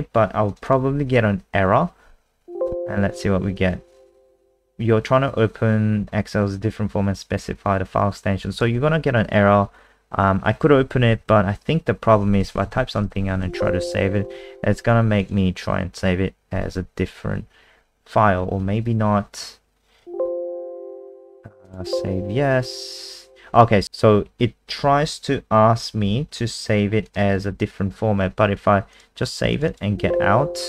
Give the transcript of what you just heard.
but I'll probably get an error. And let's see what we get. You're trying to open Excel's different format, specify the file extension. So you're gonna get an error. I could open it, but I think the problem is if I type something in and try to save it, it's gonna make me try and save it as a different file, or maybe not. Save yes. Okay, so it tries to ask me to save it as a different format, but if I just save it and get out,